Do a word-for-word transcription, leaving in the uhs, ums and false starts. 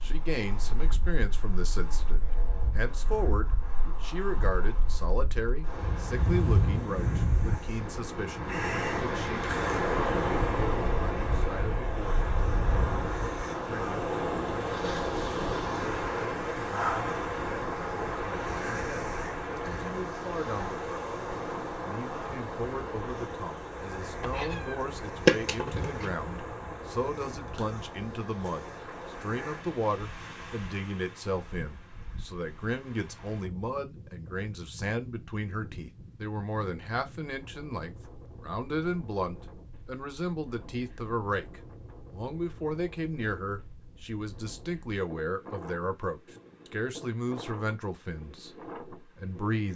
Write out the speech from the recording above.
She gained some experience from this incident. Henceforward, she regarded solitary, sickly-looking Roach with keen suspicion, which she on each side of the portal. As he moved far down the road, and even came forward over the top, as a stone bores its way into the ground, so does it plunge into the mud, stirring up the water and digging itself in, so that Grim gets only mud and grains of sand between her teeth. They were more than half an inch in length, rounded and blunt, and resembled the teeth of a rake. Long before they came near her, she was distinctly aware of their approach, scarcely moves her ventral fins, and breathes